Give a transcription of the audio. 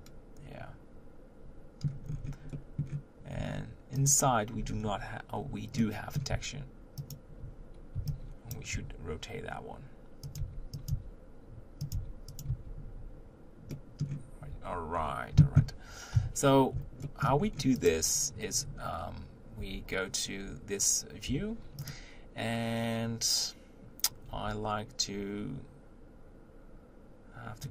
Yeah. And inside we do not have, oh, we do have a texture. We should rotate that one. Alright. So how we do this is we go to this view, and I like to have to